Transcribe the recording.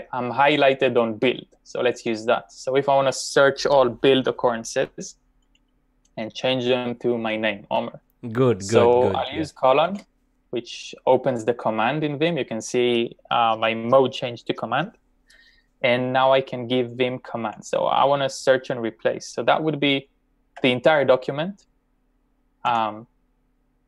I'm highlighted on build. So let's use that. So if I want to search all build occurrences and change them to my name, Omer. Good. I'll use colon, which opens the command in Vim. You can see my mode changed to command. And now I can give Vim commands. So I want to search and replace. So that would be the entire document.